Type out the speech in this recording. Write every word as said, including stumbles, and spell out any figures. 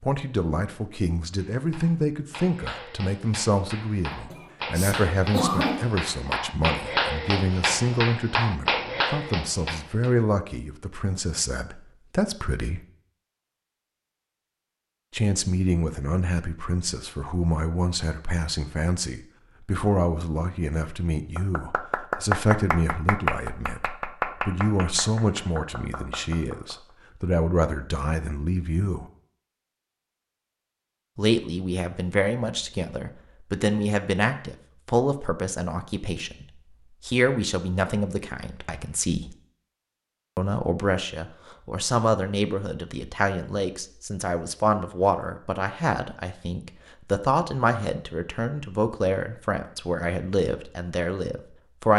Twenty delightful kings did everything they could think of to make themselves agreeable, and after having spent ever so much money and giving a single entertainment, thought themselves very lucky if the princess said, "That's pretty." Chance meeting with an unhappy princess for whom I once had a passing fancy, before I was lucky enough to meet you, has affected me a little, I admit, but you are so much more to me than she is, that I would rather die than leave you. Lately we have been very much together, but then we have been active, full of purpose and occupation. Here we shall be nothing of the kind, I can see. Verona or Brescia, or some other neighborhood of the Italian lakes, since I was fond of water, but I had, I think, the thought in my head to return to Vauclair in France, where I had lived, and there live,